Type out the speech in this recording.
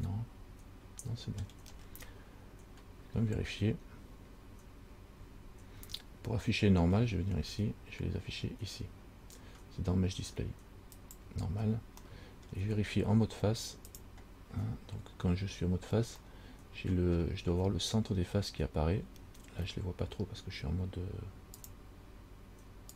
Non, non c'est bon. Je vais vérifier. Pour afficher normal, je vais venir ici, je vais les afficher ici. C'est dans Mesh Display. Normal. Et je vérifie en mode face. Donc quand je suis en mode face, je dois voir le centre des faces qui apparaît. Là je ne les vois pas trop parce que je suis en mode